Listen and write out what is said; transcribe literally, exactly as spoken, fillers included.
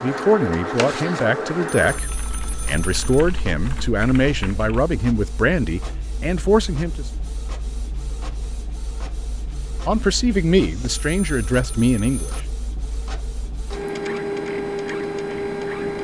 He accordingly brought him back to the deck and restored him to animation by rubbing him with brandy and forcing him to... On perceiving me, the stranger addressed me in English.